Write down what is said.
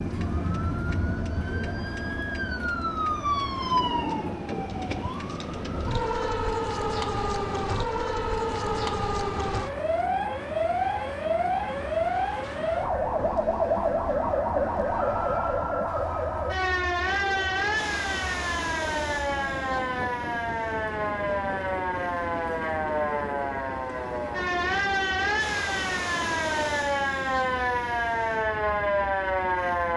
(no speech)